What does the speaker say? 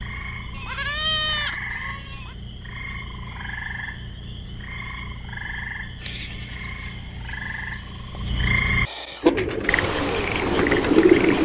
(no speech)